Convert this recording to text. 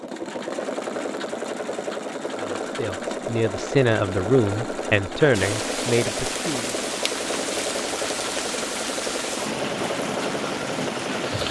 Still, near the center of the room, and turning, made a peculiar